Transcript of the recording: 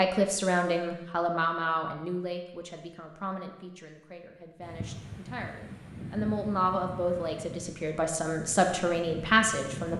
High cliffs surrounding Halemaumau and New Lake, which had become a prominent feature in the crater, had vanished entirely, and the molten lava of both lakes had disappeared by some subterranean passage from the